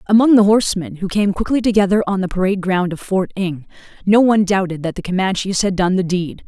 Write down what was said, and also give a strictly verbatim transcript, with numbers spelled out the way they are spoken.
Among the horsemen who came quickly together on the parade ground of Fort Inge, no one doubted that the Comanches had done the deed.